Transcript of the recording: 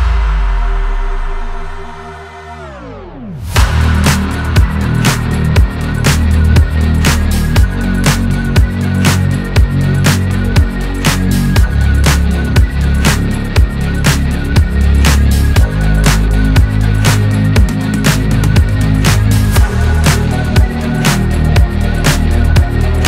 (no speech)